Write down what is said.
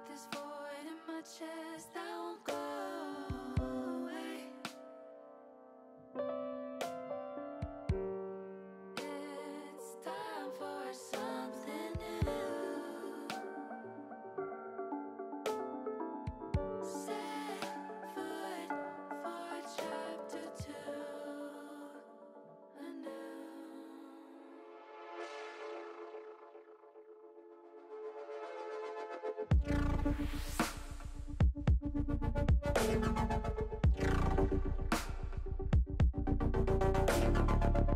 This void in my chest that won't go away. It's time for something new. Set foot for chapter 2 anew.